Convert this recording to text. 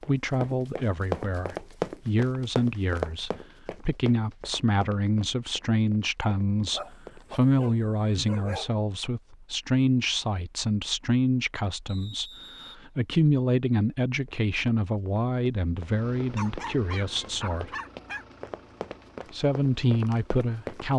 We traveled everywhere, years and years, picking up smatterings of strange tongues, familiarizing ourselves with strange sights and strange customs, accumulating an education of a wide and varied and curious sort. 17, I put a